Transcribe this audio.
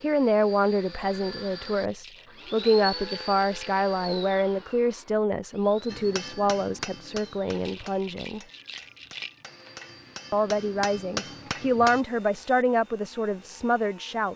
Here and there wandered a peasant or a tourist, looking up at the far skyline where in the clear stillness a multitude of swallows kept circling and plunging. Already rising, he alarmed her by starting up with a sort of smothered shout.